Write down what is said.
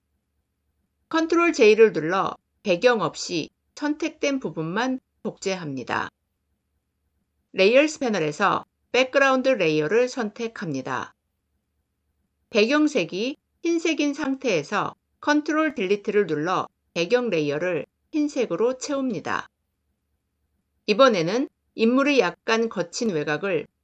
Ctrl J를 눌러 배경 없이 선택된 부분만 복제합니다. 레이어스 패널에서 백그라운드 레이어를 선택합니다. 배경색이 흰색인 상태에서 Ctrl 딜리트를 눌러 배경 레이어를 흰색으로 채웁니다. 이번에는 인물이 약간 거친 외곽을